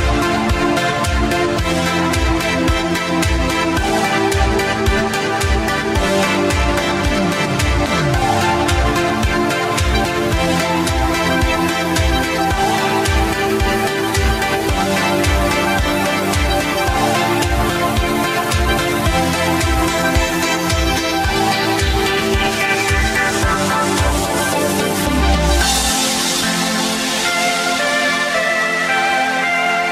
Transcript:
(no speech)